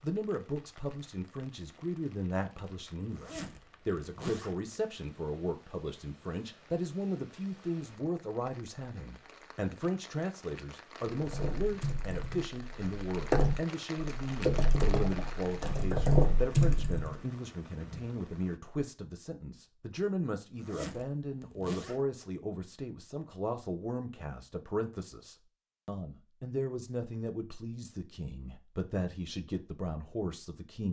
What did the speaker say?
The number of books published in French is greater than that published in English. There is a critical reception for a work published in French that is one of the few things worth a writer's having. And the French translators are the most alert and efficient in the world, and the shade of meaning, the limited qualification that a Frenchman or Englishman can attain with a mere twist of the sentence. The German must either abandon or laboriously overstate with some colossal worm cast a parenthesis. And there was nothing that would please the king, but that he should get the brown horse of the king.